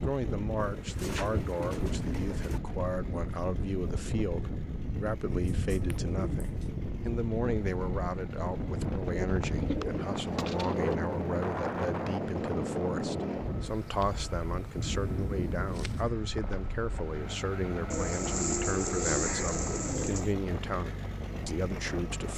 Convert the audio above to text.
During the march, the Ardor, which the youth had acquired when out of view of the field, rapidly faded to nothing. In the morning they were routed out with early energy and hustled along a narrow road that led deep into the forest. Some tossed them unconcernedly down, others hid them carefully, asserting their plans to return for them at some convenient time. The other troops, to